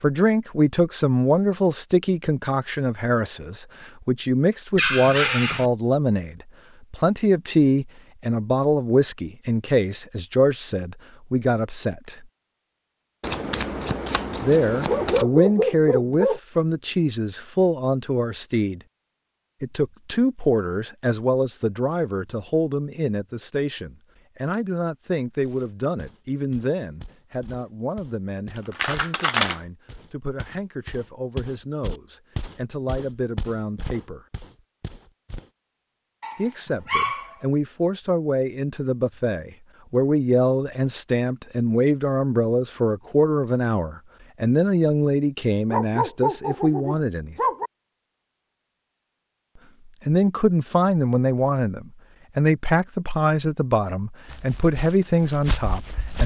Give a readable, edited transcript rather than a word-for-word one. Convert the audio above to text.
For drink, we took some wonderful sticky concoction of Harris's, which you mixed with water and called lemonade, plenty of tea, and a bottle of whiskey, in case, as George said, we got upset. There, the wind carried a whiff from the cheeses full onto our steed. It took 2 porters, as well as the driver, to hold him in at the station, and I do not think they would have done it, even then, had not one of the men had the presence of mind to put a handkerchief over his nose, and to light a bit of brown paper. He accepted, and we forced our way into the buffet, where we yelled and stamped and waved our umbrellas for a quarter of an hour, and then a young lady came and asked us if we wanted anything, and then couldn't find them when they wanted them, and they packed the pies at the bottom and put heavy things on top, and